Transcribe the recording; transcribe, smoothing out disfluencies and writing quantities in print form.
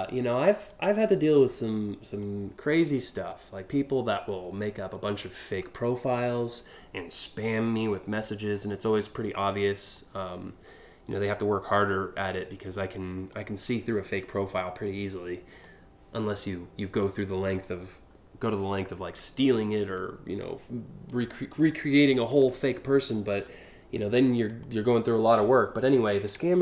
You know, I've had to deal with some crazy stuff, like people that will make up a bunch of fake profiles and spam me with messages, and it's always pretty obvious. You know, they have to work harder at it because I can see through a fake profile pretty easily, unless you go to the length of like stealing it or, you know, recreating a whole fake person. But you know, then you're going through a lot of work. But anyway, the scam